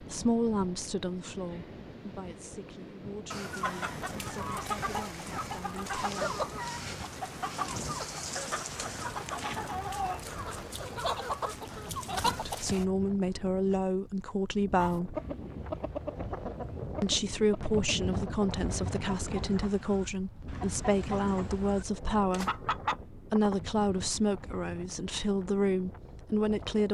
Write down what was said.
A small lamp stood on the floor, and by its sickly, watery gleam, it suddenly set again against our new floor. Sir Norman made her a low and courtly bow, and she threw a portion of the contents of the casket into the cauldron, and spake aloud the words of power. Another cloud of smoke arose and filled the room, and when it cleared